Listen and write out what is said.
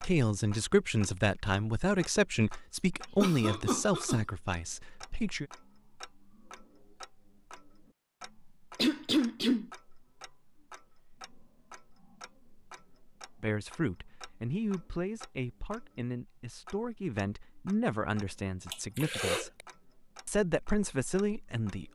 Tales and descriptions of that time, without exception, speak only of the self-sacrifice, bears fruit, and he who plays a part in an historic event never understands its significance. Said that Prince Vasily and the